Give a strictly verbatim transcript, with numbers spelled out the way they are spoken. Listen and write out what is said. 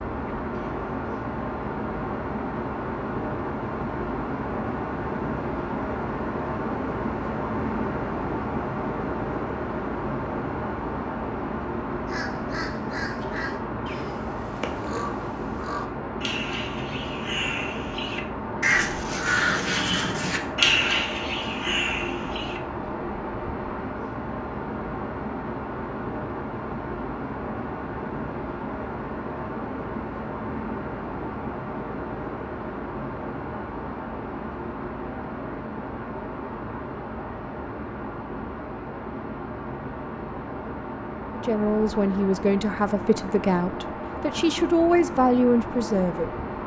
Generals when he was going to have a fit of the gout, that she should always value and preserve it.